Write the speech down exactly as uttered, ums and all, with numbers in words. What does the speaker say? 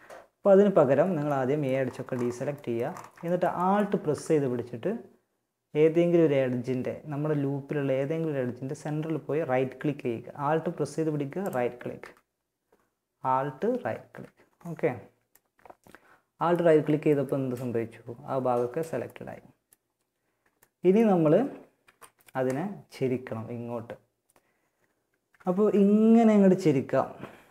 അപ്പോൾ അതിന് പകരം നിങ്ങൾ ആദ്യം എ അടിച്ചൊക്കെ ഡീസെലക്ട് ചെയ്യുക. എന്നിട്ട് ആൾട്ട് പ്രസ് ചെയ്ത് പിടിച്ചിട്ട് ഏതെങ്കിലും ഒരു എഡ്ജിൻ്റെ നമ്മുടെ ലൂപ്പിലുള്ള ഏതെങ്കിലും ഒരു എഡ്ജിൻ്റെ സെൻറ്ററിൽ പോയി റൈറ്റ് ക്ലിക്ക് ചെയ്യുക. ആൾട്ട് പ്രസ് ചെയ്ത് പിടിക്കുക, right click, Alt right click. Okay, Alt right click ചെയ്തപ്പോൾ എന്ത് സംഭവിച്ചു? ആ ഭാഗമൊക്കെ സെലക്റ്റഡ് ആയി. ഇനി നമ്മൾ അതിനെ ചെരിക്കണം ഇങ്ങോട്ട്. അപ്പോൾ ഇങ്ങനെ അങ്ങോട്ട് ചെരിക്കാം.